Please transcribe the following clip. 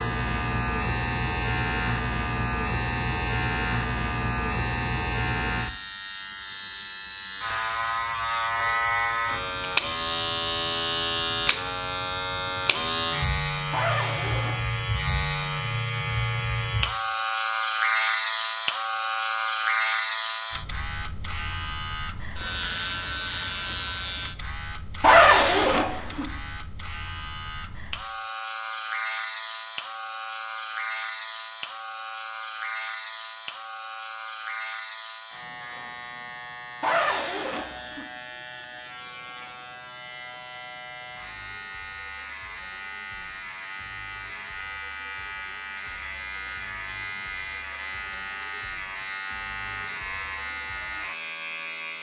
(no speech)